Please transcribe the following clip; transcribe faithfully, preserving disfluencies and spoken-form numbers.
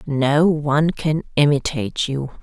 No one can imitate you.